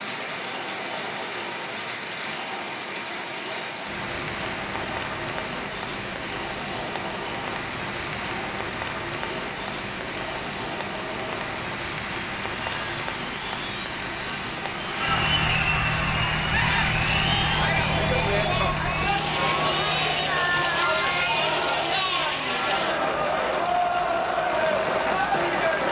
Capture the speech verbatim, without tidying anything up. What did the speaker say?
(no speech)